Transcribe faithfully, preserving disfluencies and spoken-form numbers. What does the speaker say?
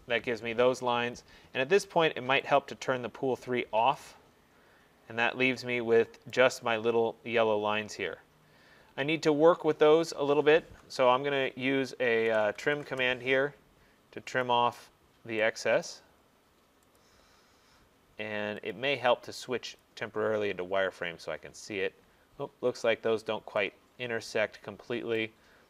That gives me those lines. And at this point, it might help to turn the pool three off. And that leaves me with just my little yellow lines here. I need to work with those a little bit. So I'm going to use a uh, trim command here to trim off the excess. And it may help to switch temporarily into wireframe so I can see it. Oh, looks like those don't quite intersect completely.